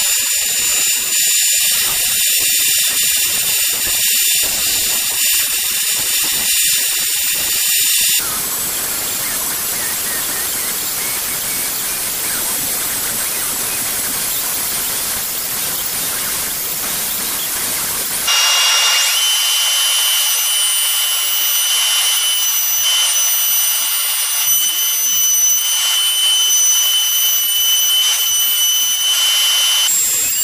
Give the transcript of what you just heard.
(no speech)